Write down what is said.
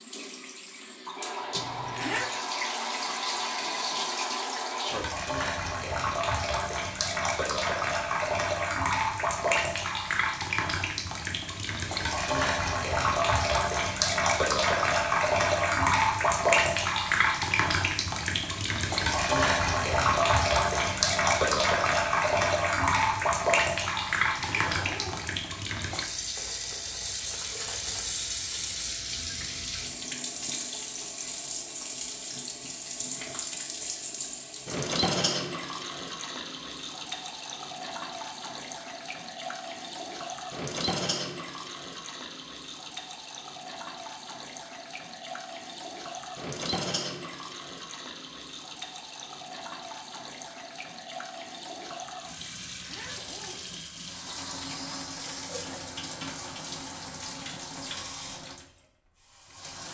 (no speech)